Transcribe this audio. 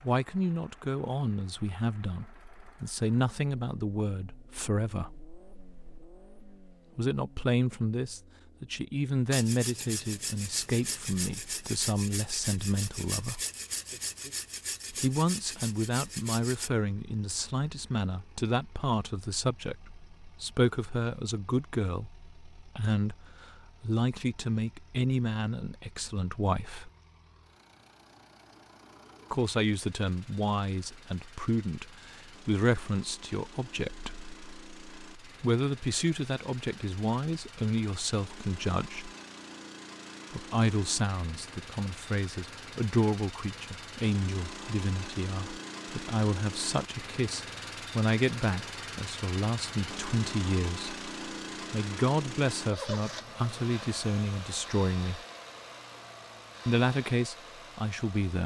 Why can you not go on as we have done and say nothing about the word forever? Was it not plain from this that she even then meditated an escape from me to some less sentimental lover? He once, and without my referring in the slightest manner to that part of the subject, spoke of her as a good girl and likely to make any man an excellent wife. Of course, I use the term wise and prudent with reference to your object. Whether the pursuit of that object is wise, only yourself can judge. What idle sounds the common phrases, adorable creature, angel, divinity are. But I will have such a kiss when I get back as will last me 20 years. May God bless her for not utterly disowning and destroying me. In the latter case, I shall be there.